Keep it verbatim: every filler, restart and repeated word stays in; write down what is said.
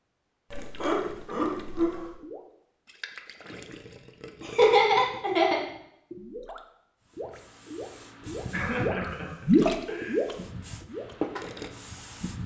(no speech)